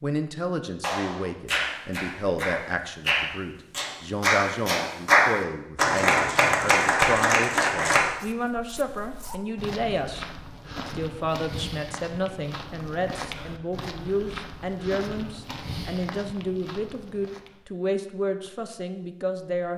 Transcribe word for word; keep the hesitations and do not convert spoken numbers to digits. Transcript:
When intelligence reawakened and beheld that action of the brute, Jean Valjean recoiled with anguish and heard a cry of terror. We want our supper, and you delay us. Still Father de Smet said nothing, and rats and walking mules and Germans, and it doesn't do a bit of good to waste words fussing because they are